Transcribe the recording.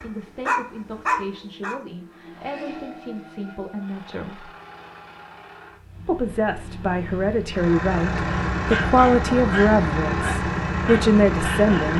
In the state of intoxication she was in, everything seemed simple and natural. Possessed by hereditary right, the quality of reverence, which in their descendants